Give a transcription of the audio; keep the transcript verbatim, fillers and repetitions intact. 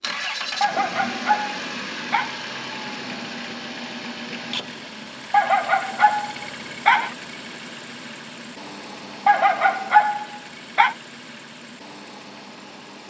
(no speech)